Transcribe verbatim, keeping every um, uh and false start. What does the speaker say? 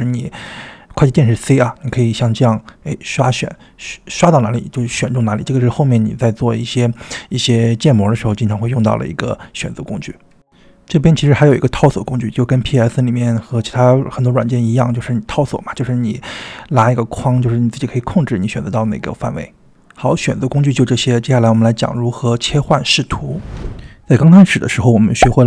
你快捷键是 C 啊，你可以像这样，哎，刷选刷到哪里就选中哪里，这个是后面你在做一些一些建模的时候经常会用到的一个选择工具。这边其实还有一个套索工具，就跟 P S 里面和其他很多软件一样，就是你套索嘛，就是你拉一个框，就是你自己可以控制你选择到哪个范围。好，选择工具就这些，接下来我们来讲如何切换视图。在刚开始的时候，我们学会了